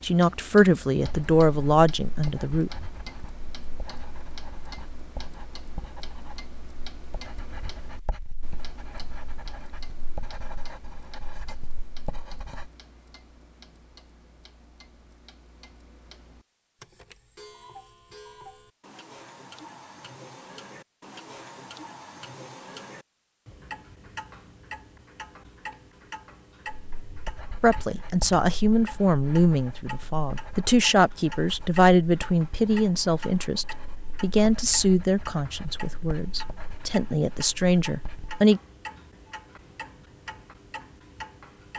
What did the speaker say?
She knocked furtively at the door of a lodging under the roof. Abruptly, and saw a human form looming through the fog. The two shopkeepers, divided between pity and self-interest, began to soothe their conscience with words, intently at the stranger. When he